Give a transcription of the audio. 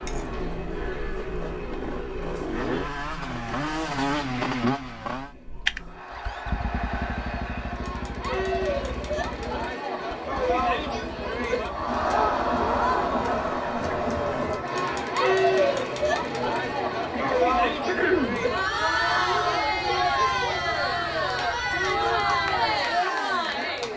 (no speech)